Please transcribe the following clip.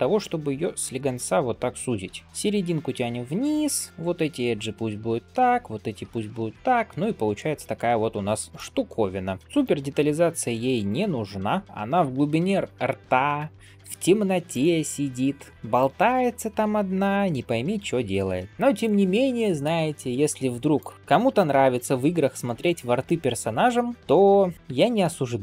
того, чтобы ее слегонца вот так сузить. Серединку тянем вниз, вот эти эджи пусть будут так, вот эти пусть будут так, ну и получается такая вот у нас штуковина. Супер детализация ей не нужна, она в глубине рта, в темноте сидит, болтается там одна, не пойми, что делает. Но тем не менее, знаете, если вдруг кому-то нравится в играх смотреть во рты персонажам, то я не осуждаю.